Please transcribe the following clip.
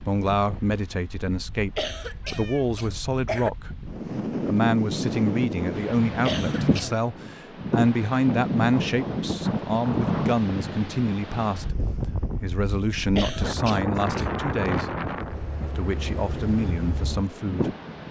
Danglars meditated and escaped, but the walls were solid rock. A man was sitting reading at the only outlet to the cell, and behind that man shapes, armed with guns, continually passed. His resolution not to sign lasted 2 days, after which he offered $1 million for some food.